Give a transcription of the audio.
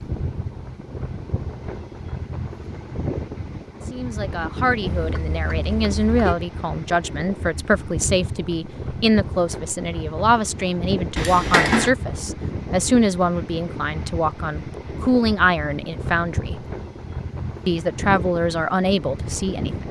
Seems like a hardihood in the narrating is in reality calm judgment, for it's perfectly safe to be in the close vicinity of a lava stream and even to walk on its surface, as soon as one would be inclined to walk on cooling iron in Foundry. These that travelers are unable to see anything.